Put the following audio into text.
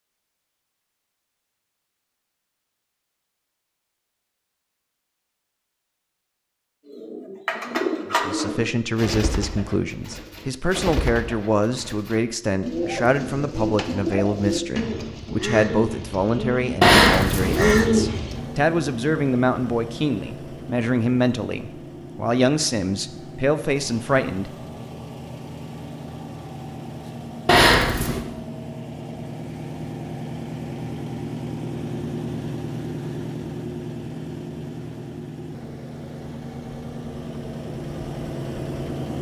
Sufficient to resist his conclusions. His personal character was, to a great extent, shrouded from the public in a veil of mystery, which had both its voluntary and involuntary elements. Tad was observing the mountain boy keenly, measuring him mentally, while young Sims, pale-faced and frightened,